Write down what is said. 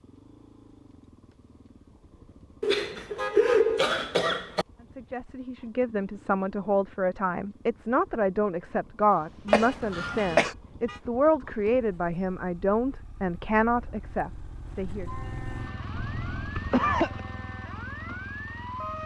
Suggested he should give them to someone to hold for a time. It's not that I don't accept God. You must understand. It's the world created by him I don't and cannot accept. Stay here.